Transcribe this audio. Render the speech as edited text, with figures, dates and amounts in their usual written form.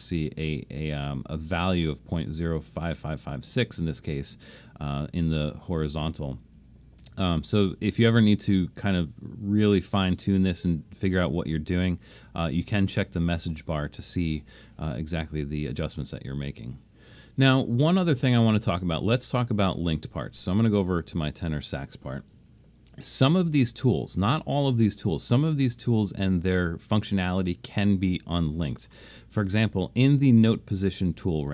see a value of 0.05556 in this case in the horizontal. So if you ever need to kind of really fine tune this and figure out what you're doing, you can check the message bar to see exactly the adjustments that you're making. Now, one other thing I want to talk about, let's talk about linked parts. So I'm going to go over to my tenor sax part. Some of these tools, not all of these tools, some of these tools and their functionality can be unlinked. For example, in the note position tool